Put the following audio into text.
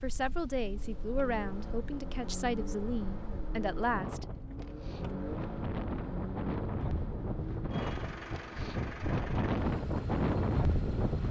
For several days he flew around hoping to catch sight of Zélie, and at last